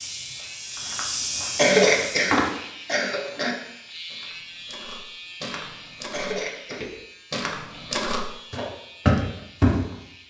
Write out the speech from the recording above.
(no speech)